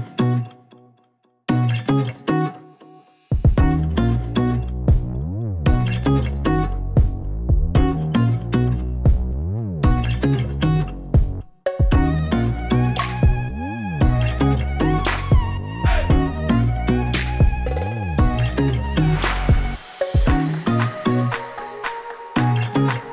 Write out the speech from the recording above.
(no speech)